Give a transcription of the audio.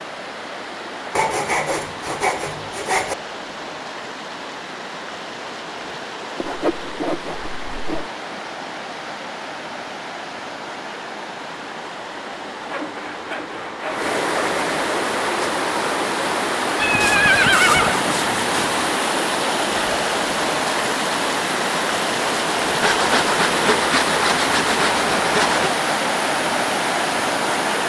(no speech)